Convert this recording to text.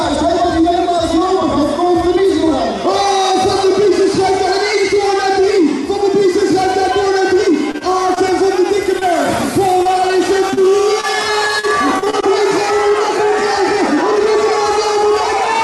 (no speech)